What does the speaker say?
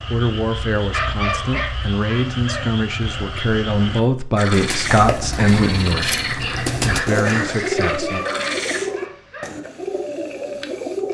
Border warfare was constant, and raids and skirmishes were carried on both by the Scots and the English, with varying success.